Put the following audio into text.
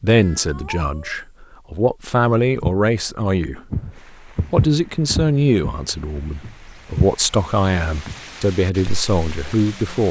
"Then," said the judge, "of what family or race are you?" "What does it concern you?" answered Alban. "Of what stock I am?" So beheaded the soldier, who before